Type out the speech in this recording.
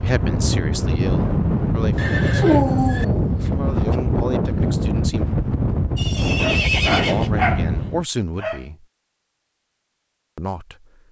We had been seriously ill for like weeks. Some of our young Polytechnic students seemed all right again, or soon would be. Not.